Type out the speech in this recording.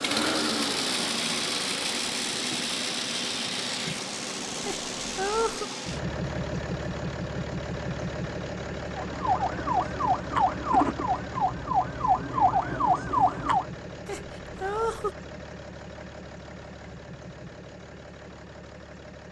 (no speech)